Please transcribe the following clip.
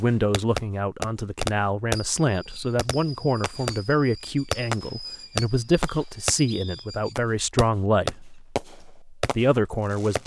Windows looking out onto the canal ran aslant, so that one corner formed a very acute angle, and it was difficult to see in it without very strong light. The other corner was